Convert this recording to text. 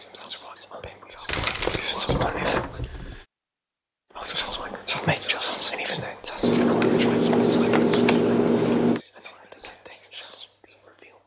(no speech)